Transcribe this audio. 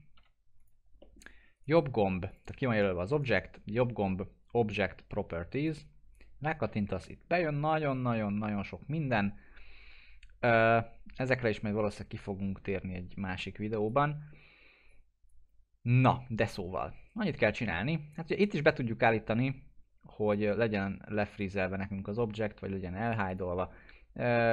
Jobb gomb, tehát ki van jelölve az object, jobb gomb, object properties. Megkattintasz, itt bejön nagyon-nagyon sok minden. Ezekre is majd valószínűleg ki fogunk térni egy másik videóban. Na, de szóval, annyit kell csinálni. Hát ugye itt is be tudjuk állítani, hogy legyen lefreezelve nekünk az object, vagy legyen elhide-olva.